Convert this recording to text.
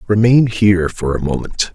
Remain here for a moment.